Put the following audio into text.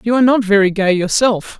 You are not very gay yourself.